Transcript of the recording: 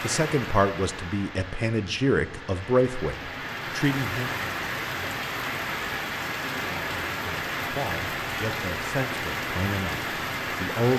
The second part was to be a panegyric of Braithwaite, treating him. Paul just an eccentric, plain enough. The